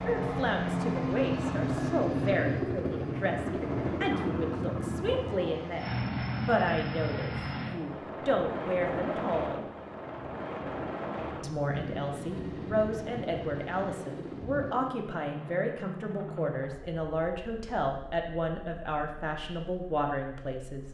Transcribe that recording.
Her flounce to the waist are so very pretty and dressy, and you would look sweetly in them. But I notice you don't wear them at all. Moore and Elsie, Rose and Edward Allison were occupying very comfortable quarters in a large hotel at one of our fashionable watering places.